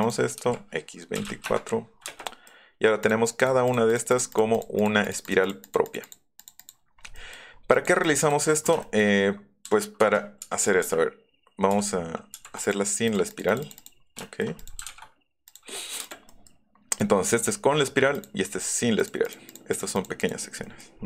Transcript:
esto, X24. Y ahora tenemos cada una de estas como una espiral propia. ¿Para qué realizamos esto? Pues para hacer esto. A ver, vamos a hacerla sin la espiral. Ok. Entonces este es con la espiral y este es sin la espiral. Estas son pequeñas secciones.